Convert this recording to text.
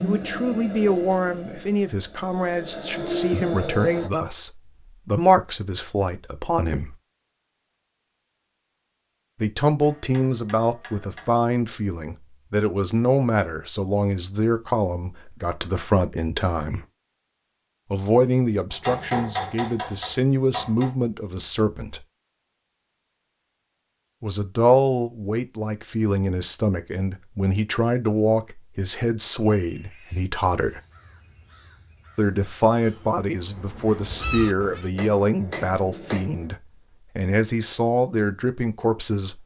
It would truly be a worm if any of his comrades should see him returning thus, the marks of his flight upon him. They tumbled teams about with a fine feeling that it was no matter so long as their column got to the front in time. Avoiding the obstructions gave it the sinuous movement of a serpent. It was a dull, weight-like feeling in his stomach, and when he tried to walk, his head swayed and he tottered. Their defiant bodies before the spear of the yelling battle fiend, and as he saw their dripping corpses,